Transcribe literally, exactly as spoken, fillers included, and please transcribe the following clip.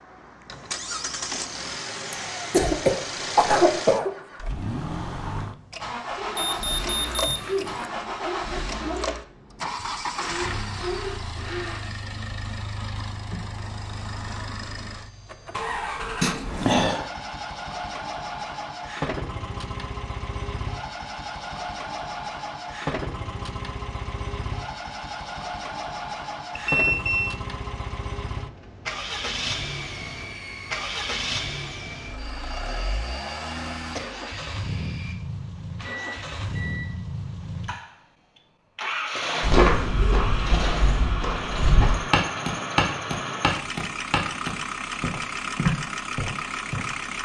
(no speech)